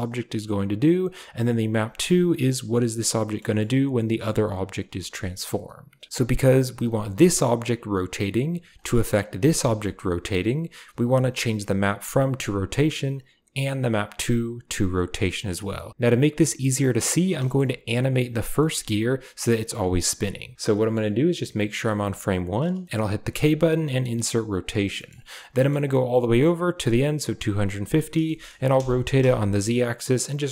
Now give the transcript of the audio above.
object is going to do, and then the map2 is what is this object going to do when the other object is transformed. So because we want this object rotating to affect this object rotating, we want to change the map from to rotation and the map2 to rotation as well. Now to make this easier to see, I'm going to animate the first gear so that it's always spinning. So what I'm going to do is just make sure I'm on frame 1, and I'll hit the K button and insert rotation. Then I'm going to go all the way over to the end, so 250, and I'll rotate it on the Z-axis and just